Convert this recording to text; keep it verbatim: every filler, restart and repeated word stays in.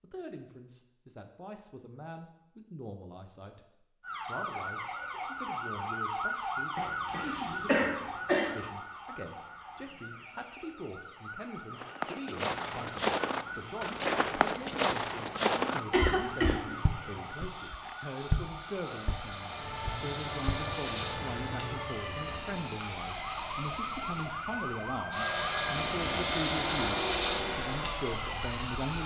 The third inference is that Weiss was a man with normal eyesight. For otherwise, he could have worn your spectacles to use a vision. Again, Geoffrey had to be brought from Kennington to the inn by foot, but John was more convincing even if he examined him very closely. I heard a sort of gurgling sound, heard his rider's body swaying back and forth in a trembling way, and was just becoming thoroughly alarmed when he thought of the previous night, as I had stood, staring with only